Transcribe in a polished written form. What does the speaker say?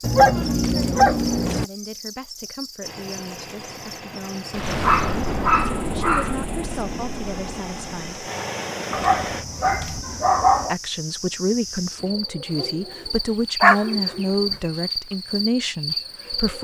Aladdin did her best to comfort the young mistress after her own sympathy. She was not herself altogether satisfied. Actions which really conform to duty, but to which men have no direct inclination,